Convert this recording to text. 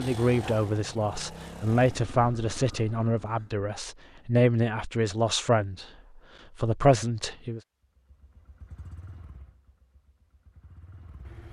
grieved over this loss and later founded a city in honour of Abderus, naming it after his lost friend. For the present, he was